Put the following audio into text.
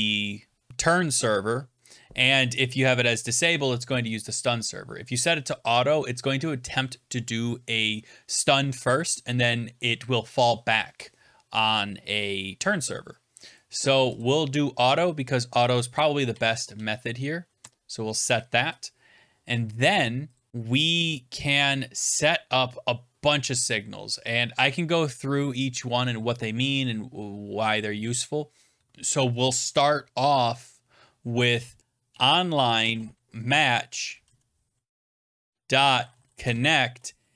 the turn server. And if you have it as disable, it's going to use the stun server. If you set it to auto, it's going to attempt to do a stun first, and then it will fall back on a turn server. So we'll do auto because auto is probably the best method here. So we'll set that. And then we can set up a bunch of signals, and I can go through each one and what they mean and why they're useful. So we'll start off with online match dot connect,